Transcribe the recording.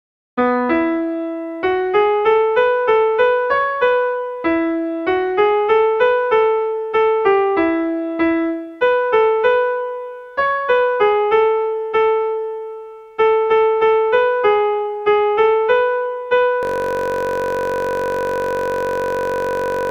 (no speech)